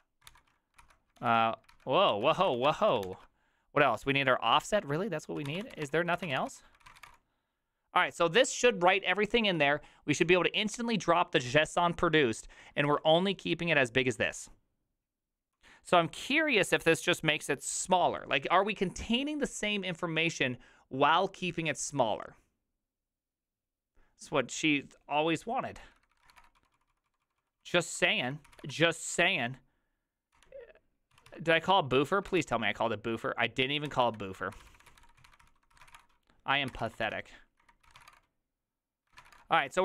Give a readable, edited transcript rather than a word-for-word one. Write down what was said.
Whoa. What else? We need our offset. Really? That's what we need? Is there nothing else? All right, so this should write everything in there. We should be able to instantly drop the JSON produced, and we're only keeping it as big as this. So I'm curious if this just makes it smaller. Like, are we containing the same information while keeping it smaller? That's what she always wanted. Just saying. Did I call it boofer? Please tell me I called it boofer. I didn't even call it boofer. I am pathetic. All right, so